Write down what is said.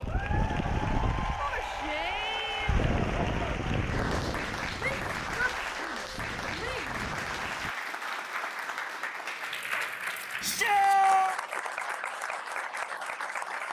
(no speech)